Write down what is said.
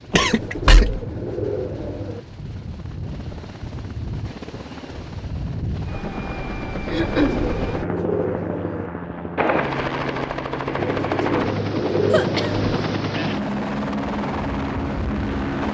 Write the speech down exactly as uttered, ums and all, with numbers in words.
(no speech)